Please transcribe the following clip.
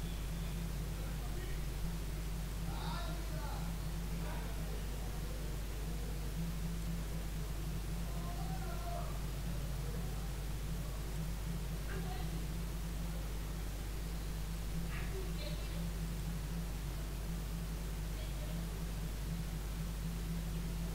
(no speech)